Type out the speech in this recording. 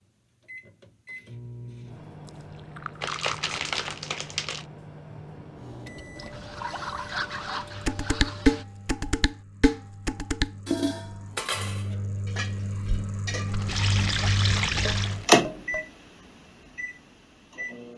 (no speech)